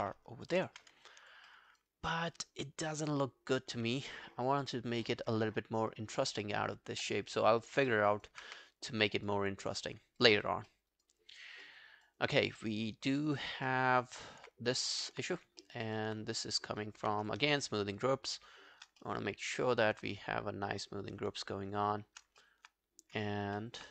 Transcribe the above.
are over there. But it doesn't look good to me. I want to make it a little bit more interesting out of this shape, so I'll figure out to make it more interesting later on. Okay, we do have this issue, and this is coming from, again, smoothing groups. I want to make sure that we have a nice smoothing groups going on, and